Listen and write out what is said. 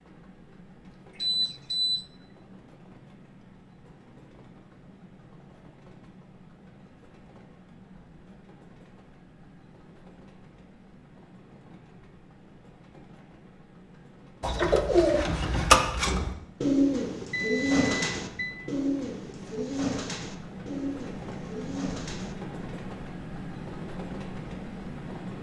(no speech)